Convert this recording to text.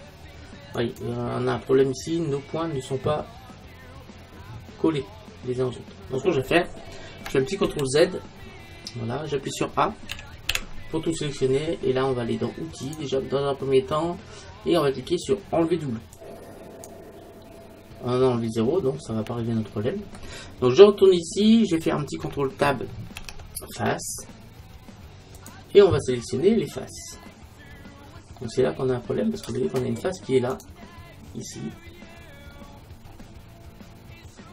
Oui, on a un problème ici, nos points ne sont pas collés les uns aux autres. Donc ce que je vais faire, je fais un petit CTRL Z, voilà, j'appuie sur A pour tout sélectionner, et là on va aller dans outils, déjà dans un premier temps, et on va cliquer sur enlever double. On a enlevé 0, donc ça va pas régler notre problème. Donc je retourne ici, je vais faire un petit CTRL Tab face, et on va sélectionner les faces. Donc c'est là qu'on a un problème, parce que vous voyez qu'on a une face qui est là, ici.